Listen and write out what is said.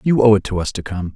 You owe it to us to come.